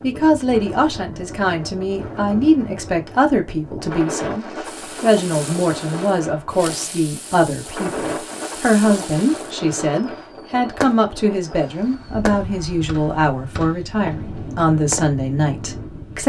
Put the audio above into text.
Because Lady Ushant is kind to me, I needn't expect other people to be so. Reginald Morton was, of course, the other people. Her husband, she said, had come up to his bedroom about his usual hour for retiring on the Sunday night.